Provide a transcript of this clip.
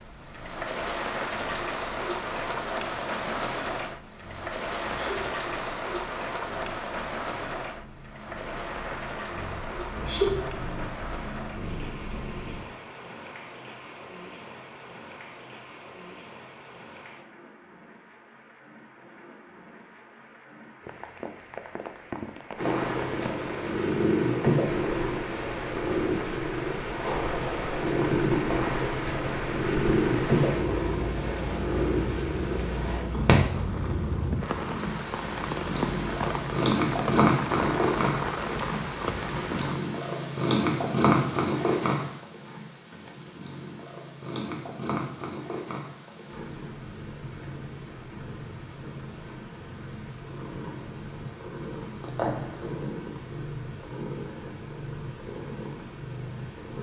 (no speech)